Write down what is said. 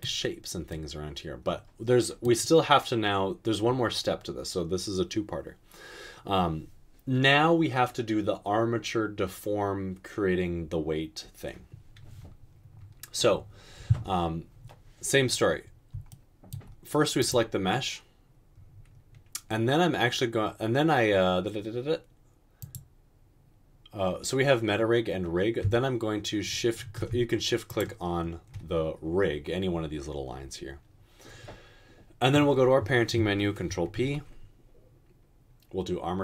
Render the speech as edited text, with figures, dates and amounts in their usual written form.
shapes and things around here. But we still have to now, there's one more step to this. So this is a two-parter. Now we have to do the armature deform creating the weight thing. So same story. First we select the mesh, and then I'm actually going, and then so we have meta rig and rig. Then I'm going to you can shift click on the rig, any one of these little lines here. And then we'll go to our parenting menu, Control P. We'll do armature.